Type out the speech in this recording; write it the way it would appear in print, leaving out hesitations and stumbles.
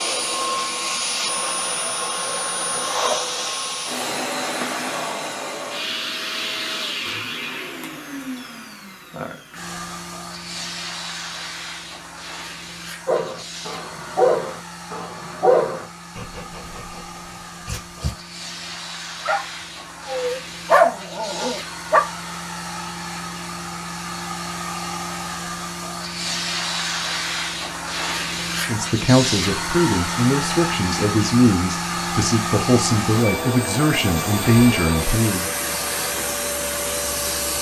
It's the counsels of prudence and the restrictions of his means to seek the wholesome delight of exertion and danger and pain.